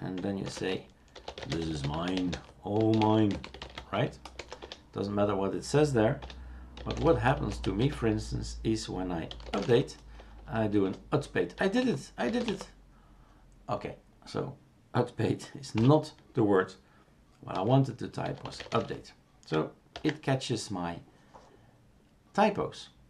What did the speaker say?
and then you say, this is mine, all mine, right? Doesn't matter what it says there. But what happens to me, for instance, is when I update, I do an update. I did it. Okay, so update is not the word. What I wanted to type was update. So it catches my typos.